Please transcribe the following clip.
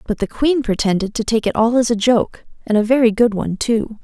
But the queen pretended to take it all as a joke, and a very good one too.